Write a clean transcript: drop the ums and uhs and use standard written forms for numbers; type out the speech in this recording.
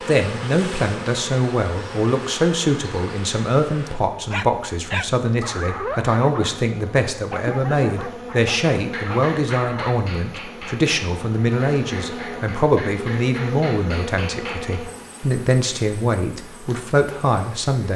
Then, no plant does so well or looks so suitable in some earthen pots and boxes from southern Italy that I always think the best that were ever made. Their shape and well-designed ornament, traditional from the Middle Ages, and probably from an even more remote antiquity, and its density and weight would float high someday.